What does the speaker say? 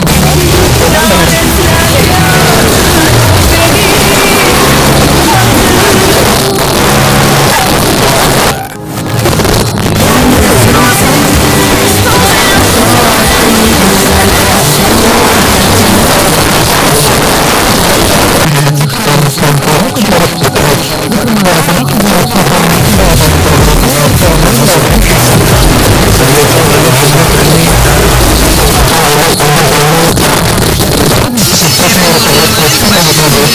(no speech)